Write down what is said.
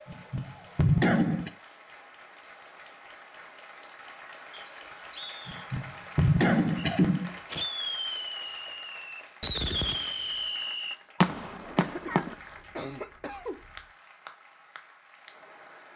(no speech)